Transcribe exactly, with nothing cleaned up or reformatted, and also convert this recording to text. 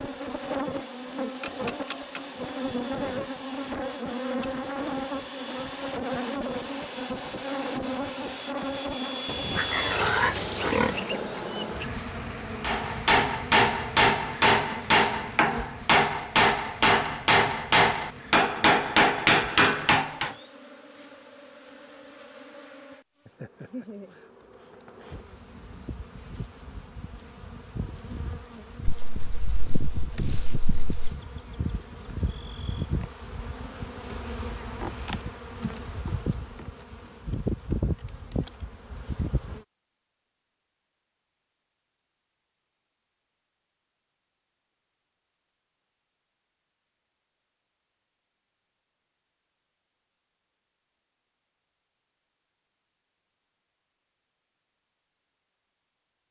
(no speech)